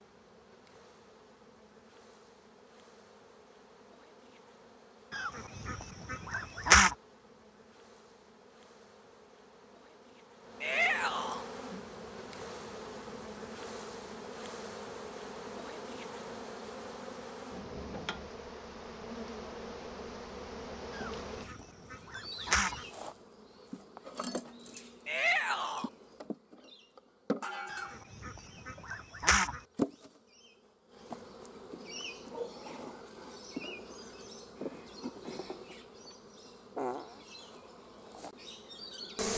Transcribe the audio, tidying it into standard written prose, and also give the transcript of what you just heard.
(no speech)